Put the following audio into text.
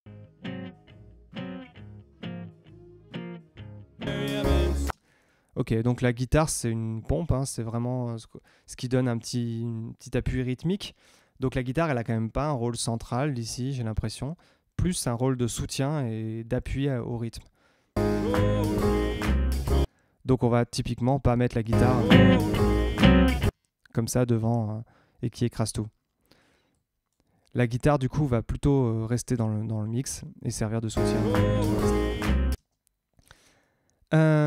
Ok, donc la guitare c'est une pompe, hein, c'est vraiment ce qui donne un petit appui rythmique. Donc la guitare elle a quand même pas un rôle central ici, j'ai l'impression, plus un rôle de soutien et d'appui au rythme. Donc on va typiquement pas mettre la guitare comme ça devant et qui écrase tout. La guitare du coup va plutôt rester dans le mix et servir de soutien.